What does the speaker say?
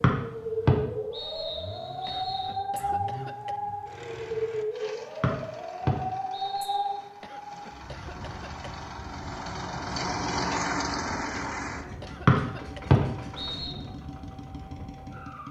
(no speech)